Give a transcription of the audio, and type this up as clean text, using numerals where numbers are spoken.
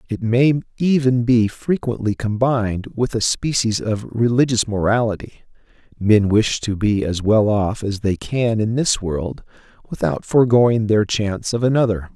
It may even be frequently combined with a species of religious morality. Men wish to be as well off as they can in this world without foregoing their chance of another.